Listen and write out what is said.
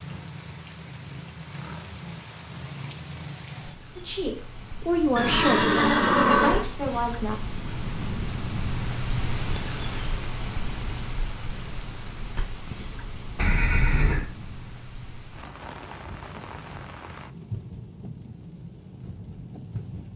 Cheap, or you are sure to get it, right? There was nothing.